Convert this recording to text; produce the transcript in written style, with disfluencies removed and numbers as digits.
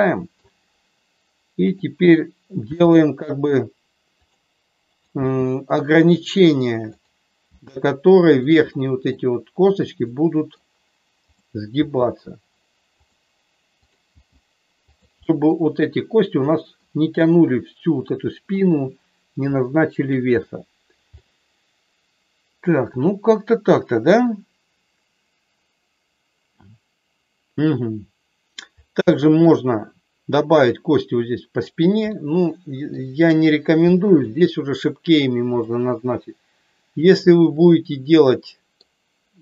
И теперь делаем как бы ограничение, до которой верхние вот эти вот косточки будут сгибаться. Чтобы вот эти кости у нас не тянули всю вот эту спину, не назначили веса. Так, ну как-то так-то, да? Угу. Также можно добавить кости вот здесь по спине. Ну, я не рекомендую. Здесь уже шипкеями можно назначить. Если вы будете делать